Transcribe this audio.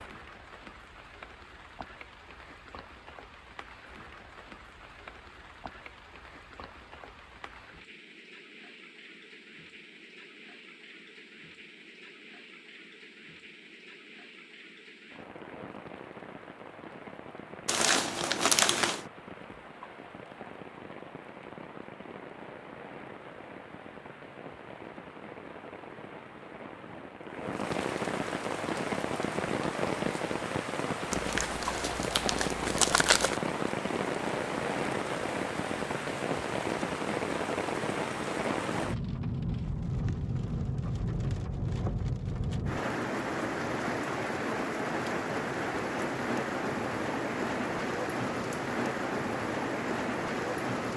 (no speech)